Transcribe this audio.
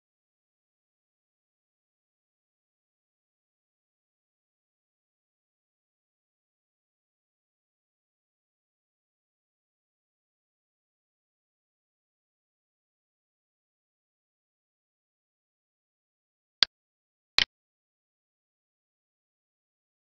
(no speech)